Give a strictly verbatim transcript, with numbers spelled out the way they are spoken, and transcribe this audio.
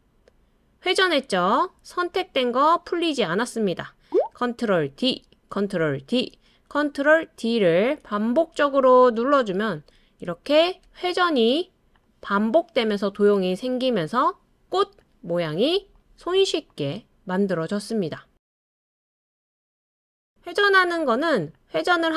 회전했죠? 선택된 거 풀리지 않았습니다. 컨트롤 디, 컨트롤 디, 컨트롤 디를 반복적으로 눌러주면 이렇게 회전이 반복되면서 도형이 생기면서 꽃 모양이 손쉽게 만들어졌습니다. 회전하는 거는 회전을